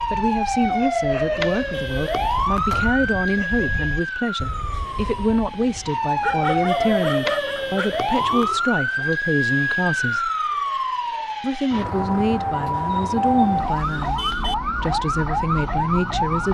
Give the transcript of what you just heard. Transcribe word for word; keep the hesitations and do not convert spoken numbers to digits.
But we have seen also that the work of the world might be carried on in hope and with pleasure, if it were not wasted by folly and tyranny, by the perpetual strife of opposing classes. Everything that was made by man was adorned by man, just as everything made by nature is